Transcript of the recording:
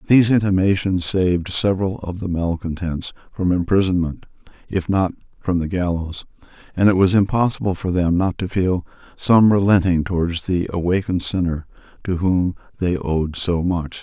These intimations saved several of the malcontents from imprisonment, if not from the gallows, and it was impossible for them not to feel some relenting towards the awakened sinner to whom they owed so much.